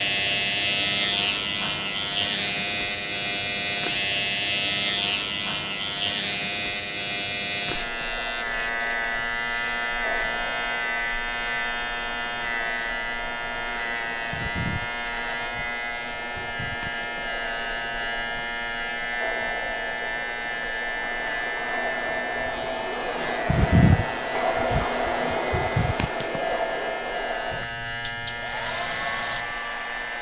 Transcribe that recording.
(no speech)